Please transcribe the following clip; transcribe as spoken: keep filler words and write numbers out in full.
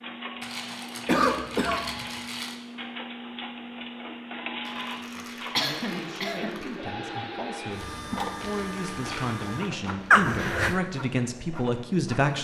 Falsehood, or use this condemnation, anger, directed against people accused of actually